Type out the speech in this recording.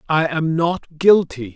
I am not guilty.